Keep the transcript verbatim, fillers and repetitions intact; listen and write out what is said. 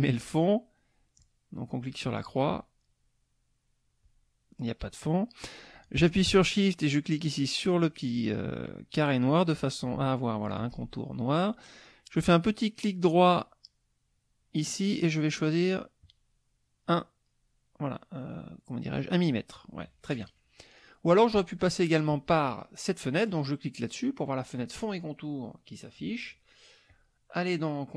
met le fond. Donc on clique sur la croix. Il n'y a pas de fond. J'appuie sur Shift et je clique ici sur le petit euh, carré noir de façon à avoir voilà, un contour noir. Je fais un petit clic droit ici et je vais choisir un, voilà, euh, comment dirais-je, un millimètre. Ouais, très bien. Ou alors j'aurais pu passer également par cette fenêtre, donc je clique là-dessus pour voir la fenêtre fond et contour qui s'affiche. Allez dans